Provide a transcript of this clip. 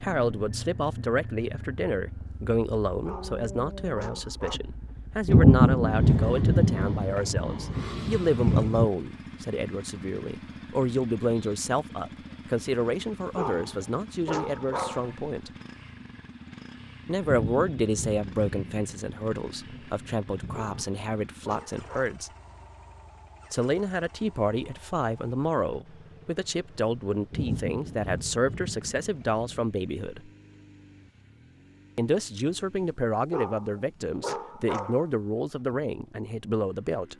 Harold would slip off directly after dinner, going alone so as not to arouse suspicion. As we were not allowed to go into the town by ourselves. "You leave him alone," said Edward severely, "or you'll be blowing yourself up." Consideration for others was not usually Edward's strong point. Never a word did he say of broken fences and hurdles, of trampled crops and harried flocks and herds. Selena had a tea party at 5 on the morrow, with the chipped old wooden tea things that had served her successive dolls from babyhood. In thus usurping the prerogative of their victims, they ignored the rules of the ring and hit below the belt.